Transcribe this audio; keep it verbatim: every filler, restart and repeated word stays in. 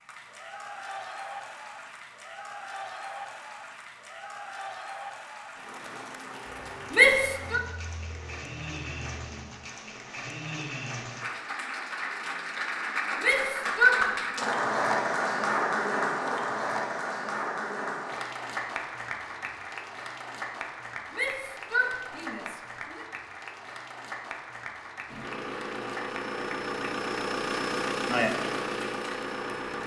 Naja.